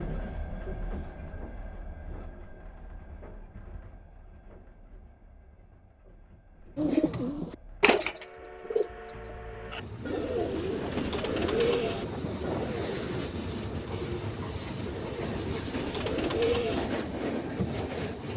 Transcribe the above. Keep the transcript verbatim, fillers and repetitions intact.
(no speech)